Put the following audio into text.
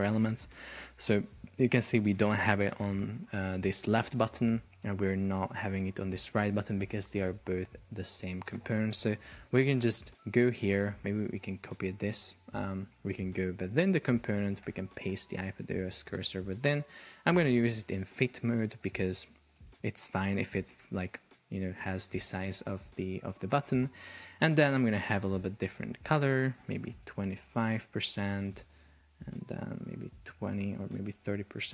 elements. So you can see we don't have it on this left button, and we're not having it on this right button because they are both the same component. So we can just go here, maybe we can copy this, we can go within the component, we can paste the iPadOS cursor within. I'm going to use it in fit mode because it's fine if it has the size of the button. And then I'm going to have a little bit different color, maybe 25%, and then maybe 20 or maybe 30%.